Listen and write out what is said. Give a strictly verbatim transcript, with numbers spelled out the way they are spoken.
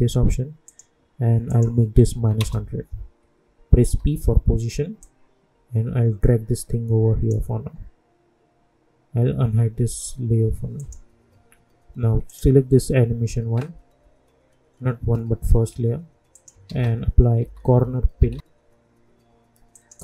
this option and I'll make this minus one hundred. Press P for position and I'll drag this thing over here for now. I'll unhide this layer for now. Now select this animation one, not one but first layer, and apply corner pin.